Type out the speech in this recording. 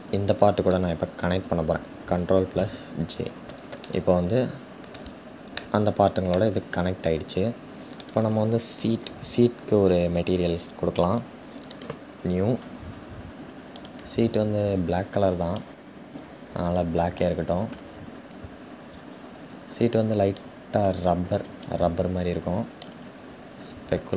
இந்த பார்ட்டு கூட நான் இப்போ கனெக்ட் பண்ண போகிறேன். Ctrl+J. இப்போ வந்து அந்த பார்ட்டுங்களோட இது கனெக்ட் ஆகிடுச்சு. இப்போ நம்ம வந்து சீட்க்கு ஒரு மெட்டீரியல் கொடுக்கலாம். நியூ சீட் வந்து பிளாக் கலர் தான், அதனால் பிளாக்கே இருக்கட்டும். சீட் வந்து லைட்டாக ரப்பர் மாதிரி இருக்கும். ஸ்பெக்குலர்